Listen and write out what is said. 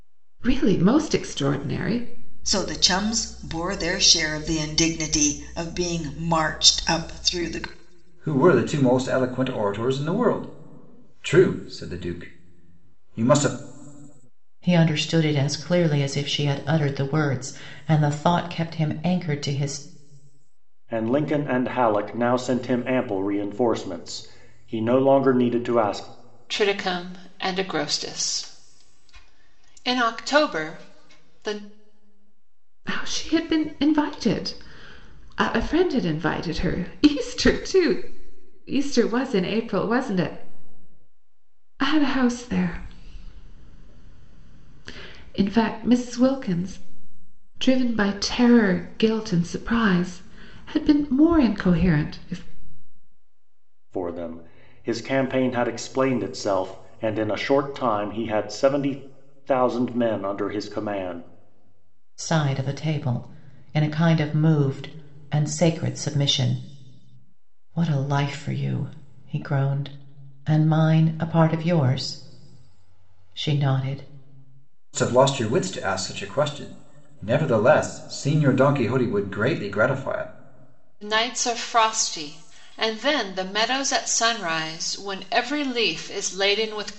Really most extraordinary. So the chums bore their share of the indignity of being marched up through the... Who were the two most eloquent orators in the world? True, said the Duke. You must have... He understood it as clearly as if she had uttered the words, and the thought kept him anchored to his... And Lincoln and Halleck now sent him ample reinforcements. He no longer needed to ask Triticum and Agrostis. In October, How she had been invited. A friend had invited her. Easter, too. Easter was in April, wasn't it? I had a house there. In fact, Mrs. Wilkins, driven by terror, guilt, and surprise, had been more incoherent for them. His campaign had explained itself, and in a short time he had 70,000 men under his command. Side of a table, in a kind of moved and sacred submission. What a life for you, he groaned. And mine a part of yours? She nodded. You must have lost your wits to ask such a question. Nevertheless, Señor Don Quixote would greatly gratify it. The nights are frosty, and then the meadows at sunrise, when every leaf is laden with